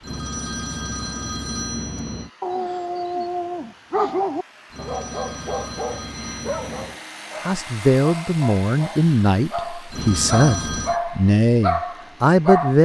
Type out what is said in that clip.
Hast veiled the morn in night? He said, Nay, I but veil